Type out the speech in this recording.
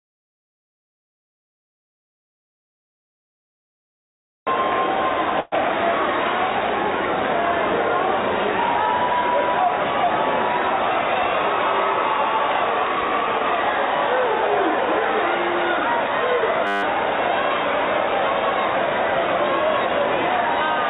(no speech)